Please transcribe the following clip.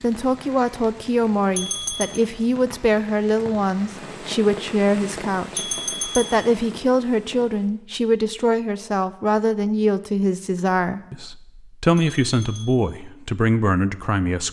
Then Tokiwa told Kiyomori that if he would spare her little ones, she would share his couch, but that if he killed her children, she would destroy herself rather than yield to his desire. Yes. Tell me if you sent a boy to bring Bernard to Crimea